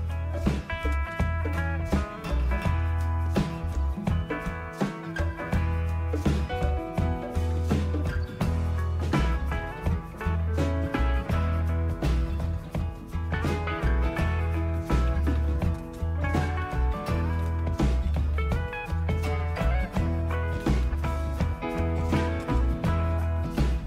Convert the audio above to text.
(no speech)